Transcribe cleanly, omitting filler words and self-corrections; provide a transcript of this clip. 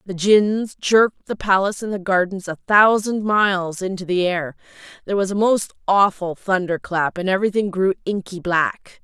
The jinns jerked the palace and the gardens 1,000 miles into the air. There was a most awful thunderclap, and everything grew inky black.